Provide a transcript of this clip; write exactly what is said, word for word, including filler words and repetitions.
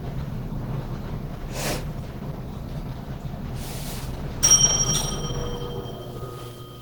(no speech)